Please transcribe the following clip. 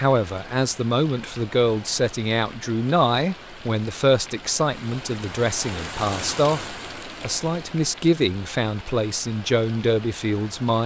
However, as the moment for the girl's setting out drew nigh, when the first excitement of the dressing had passed off, a slight misgiving found place in Joan Durbeyfield's mind.